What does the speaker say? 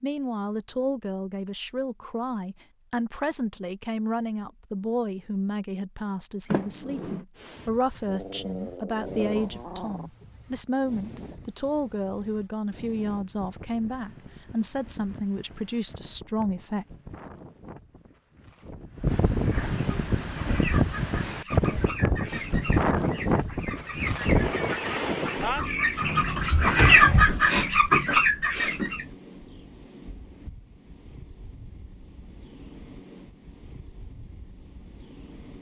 Meanwhile the tall girl gave a shrill cry, and presently came running up the boy whom Maggie had passed as he was sleeping, a rough urchin about the age of Tom. This moment the tall girl, who had gone a few yards off, came back, and said something which produced a strong effect.